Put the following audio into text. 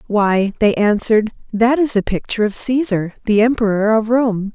"Why," they answered, "that is a picture of Caesar, the emperor of Rome."